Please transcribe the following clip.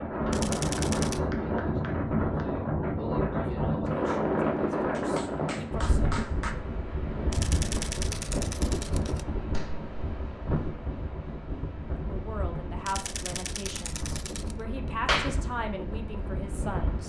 In weeping for his sons,